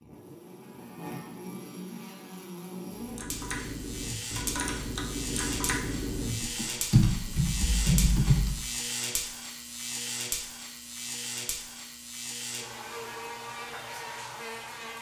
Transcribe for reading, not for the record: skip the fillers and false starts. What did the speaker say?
(no speech)